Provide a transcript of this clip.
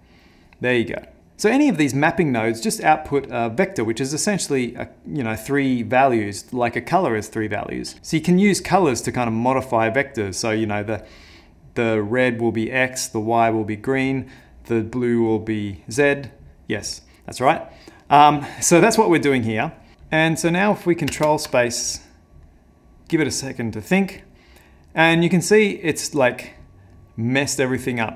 There you go. So any of these mapping nodes just output a vector, which is essentially, 3 values, like a color is 3 values. So you can use colors to kind of modify vectors. So, the red will be X, the Y will be green, the blue will be Z. Yes, that's right. So that's what we're doing here. And so now if we control space, give it a second to think, and you can see it's like messed everything up.